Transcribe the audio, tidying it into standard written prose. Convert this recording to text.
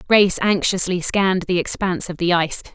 Race anxiously scanned the expanse of the ice.